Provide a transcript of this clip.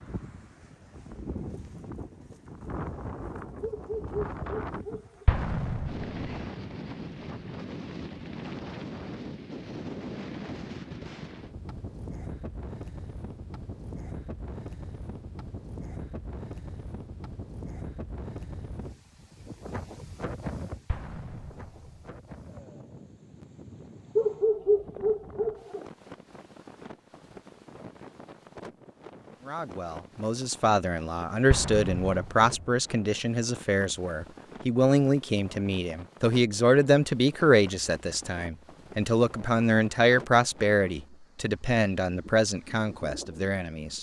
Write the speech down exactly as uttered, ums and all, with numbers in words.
Rodwell, Moses' father-in-law, understood in what a prosperous condition his affairs were. He willingly came to meet him, though he exhorted them to be courageous at this time, and to look upon their entire prosperity, to depend on the present conquest of their enemies.